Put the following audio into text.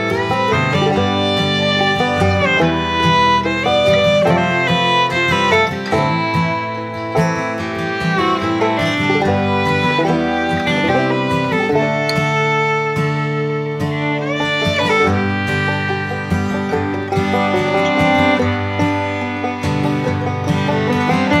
(no speech)